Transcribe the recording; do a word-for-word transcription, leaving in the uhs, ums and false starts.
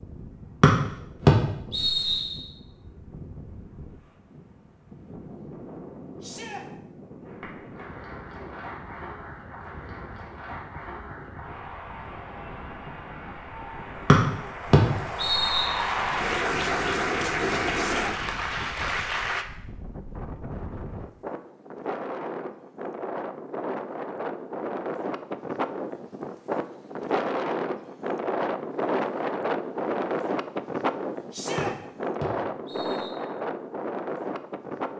Shit!